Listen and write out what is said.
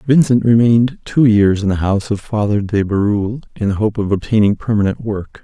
Vincent remained 2 years in the house of Father de Bérulle in the hope of obtaining permanent work.